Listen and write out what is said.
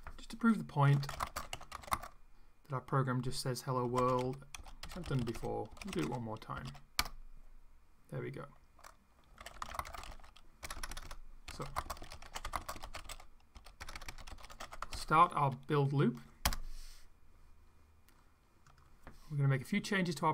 just to prove the point that our program just says hello world, which I've done before. We'll do it one more time. There we go. So start our build loop. We're going to make a few changes to our